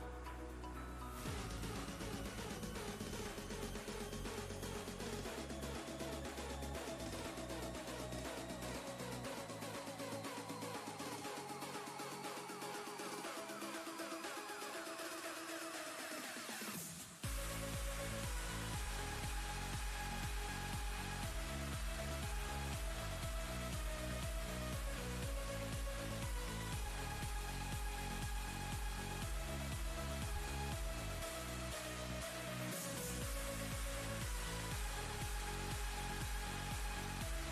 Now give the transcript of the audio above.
(no speech)